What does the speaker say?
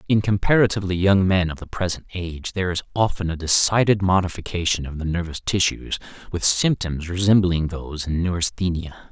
In comparatively young men of the present age, there is often a decided modification of the nervous tissues, with symptoms resembling those in neurasthenia.